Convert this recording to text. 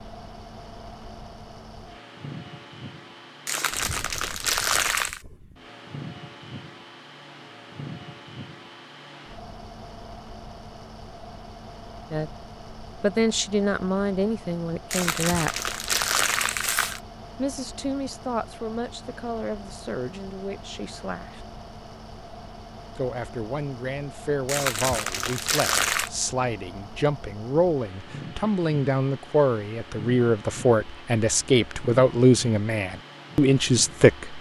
But then she did not mind anything when it came to that. Mrs. Toomey's thoughts were much the color of the surge into which she slashed. So after one grand farewell volley, we fled, sliding, jumping, rolling, tumbling down the quarry at the rear of the fort, and escaped without losing a man, 2 inches thick,